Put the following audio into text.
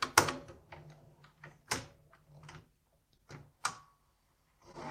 (no speech)